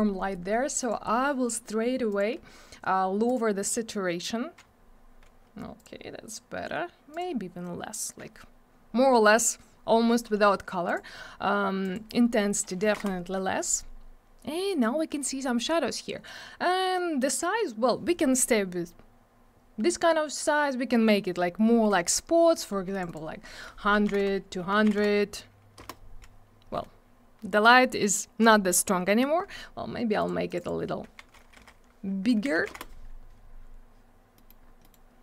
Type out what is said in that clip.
light there, so I will straight away lower the saturation. Okay, that's better. Maybe even less, like more or less almost without color. Intensity definitely less. And now we can see some shadows here. And the size, well, we can stay with this kind of size. We can make it like more like spots, for example, like 100, 200. Well, the light is not that strong anymore. Well, maybe I'll make it a little bigger.